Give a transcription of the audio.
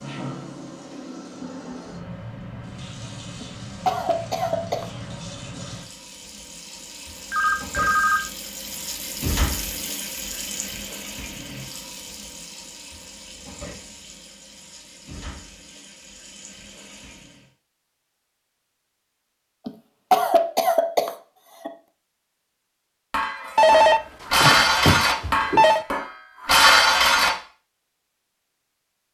(no speech)